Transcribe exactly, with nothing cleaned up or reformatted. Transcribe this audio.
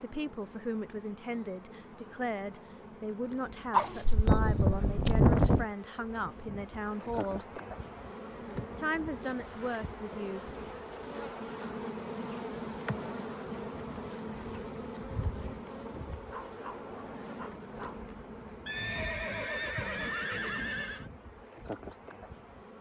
The people for whom it was intended declared they would not have such a libel on their generous friend hung up in their town hall. Time has done its worst with you.